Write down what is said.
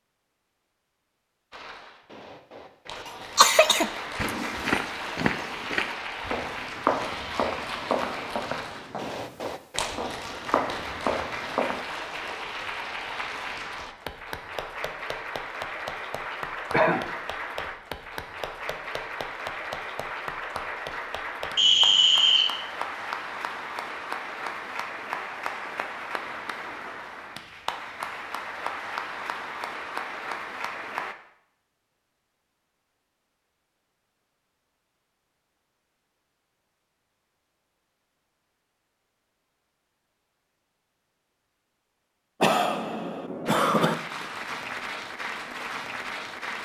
(no speech)